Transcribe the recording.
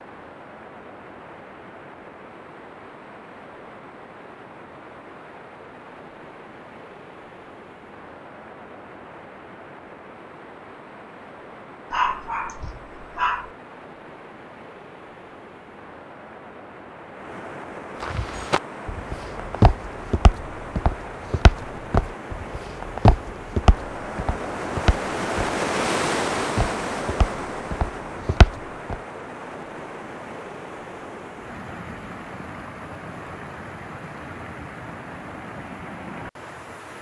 (no speech)